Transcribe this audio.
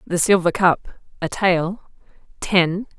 The Silver Cup, a tale. 10.